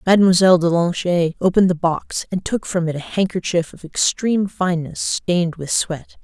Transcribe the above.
Mademoiselle de Langeais opened the box and took from it a handkerchief of extreme fineness stained with sweat.